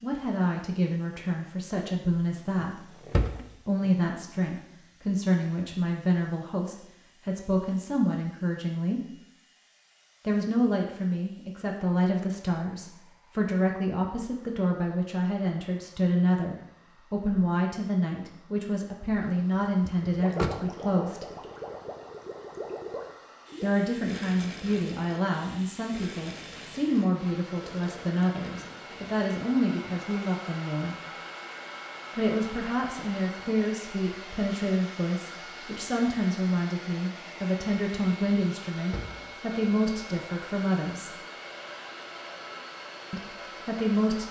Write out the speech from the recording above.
What had I to give in return for such a boon as that? Only that strength, concerning which my venerable host had spoken somewhat encouragingly. There was no light for me except the light of the stars, for directly opposite the door by which I had entered stood another, open wide to the night, which was apparently not intended ever to be closed. There are different kinds of beauty, I allow, and some people seem more beautiful to us than others, but that is only because we love them more. But it was perhaps in their clear, sweet, penetrating voice, which sometimes reminded me of a tender-toned wind instrument, that they most differed from others.